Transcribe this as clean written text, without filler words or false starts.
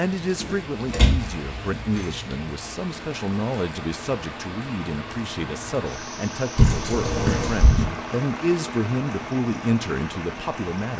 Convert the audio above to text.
and it is frequently easier for an Englishman with some special knowledge of his subject to read and appreciate a subtle and technical work from French than it is for him to fully enter into the popular matter